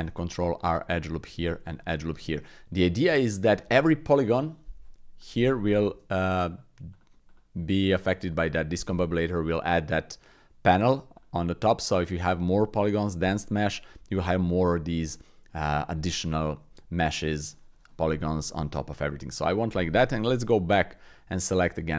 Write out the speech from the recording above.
and control our edge loop here and edge loop here. The idea is that every polygon here will be affected by that. This Combobulator will add that panel on the top. So if you have more polygons, dense mesh, you will have more of these additional meshes, polygons on top of everything. So I want like that, and let's go back and select again